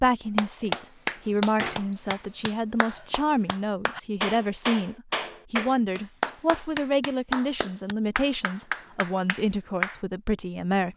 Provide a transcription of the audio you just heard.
back in his seat, he remarked to himself that she had the most charming nose he had ever seen. He wondered what were the regular conditions and limitations of one's intercourse with a pretty American.